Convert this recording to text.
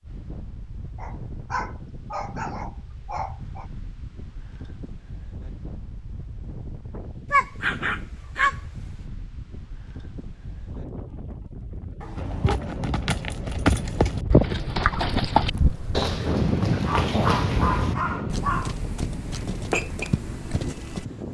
(no speech)